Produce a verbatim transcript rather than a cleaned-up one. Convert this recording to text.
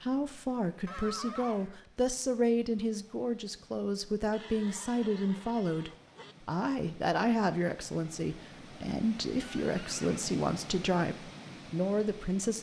How far could Percy go, thus arrayed in his gorgeous clothes, without being sighted and followed? Ay, that I have, your excellency, and if your excellency wants to drive. Nor the princess